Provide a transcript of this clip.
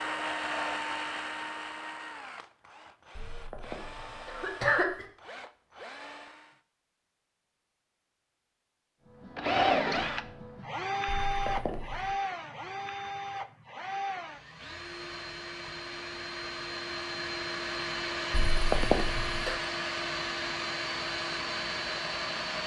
(no speech)